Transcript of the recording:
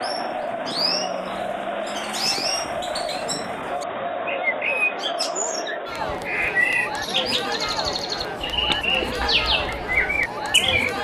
(no speech)